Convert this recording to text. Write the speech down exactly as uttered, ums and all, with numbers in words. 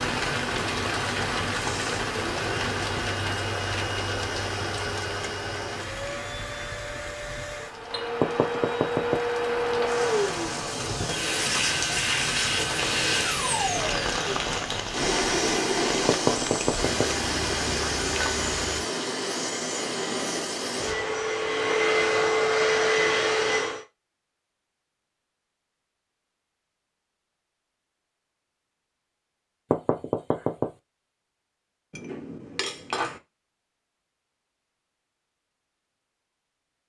(no speech)